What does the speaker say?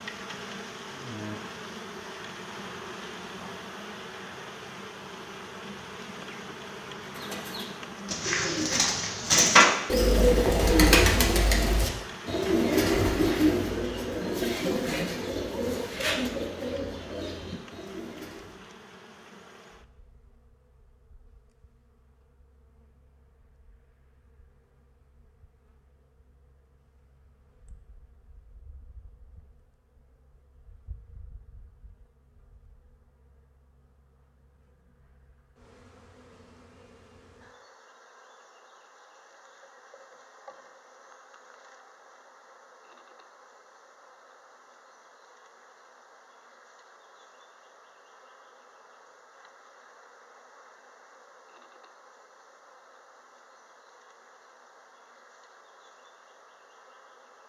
(no speech)